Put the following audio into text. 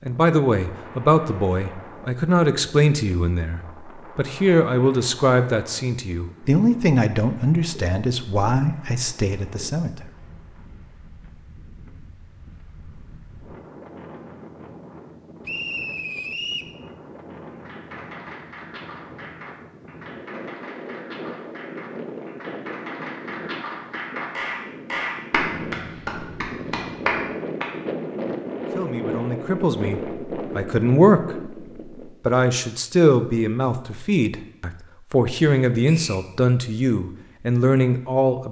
And by the way, about the boy, I could not explain to you in there, but here I will describe that scene to you. The only thing I don't understand is why I stayed at the cemetery. Kill me, but only cripples me. I couldn't work. But I should still be a mouth to feed, for hearing of the insult done to you and learning all about